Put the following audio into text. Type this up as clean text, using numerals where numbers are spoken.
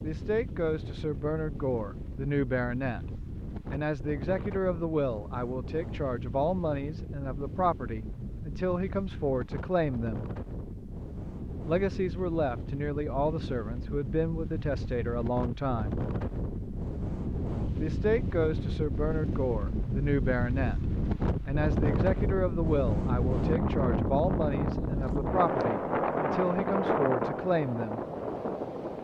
The estate goes to Sir Bernard Gore, the new baronet, and as the executor of the will I will take charge of all moneys and of the property until he comes forward to claim them. Legacies were left to nearly all the servants who had been with the testator a long time. The estate goes to Sir Bernard Gore, the new baronet, and as the executor of the will I will take charge of all moneys and of the property until he comes forward to claim them.